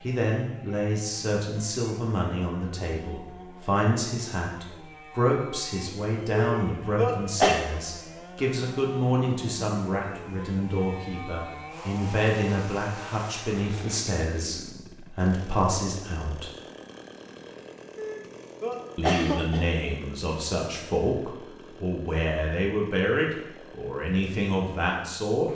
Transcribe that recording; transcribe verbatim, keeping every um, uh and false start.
He then lays certain silver money on the table, finds his hat, gropes his way down the broken stairs, gives a good morning to some rat-ridden doorkeeper in bed in a black hutch beneath the stairs, and passes out. Leave the names of such folk, or where they were buried, or anything of that sort?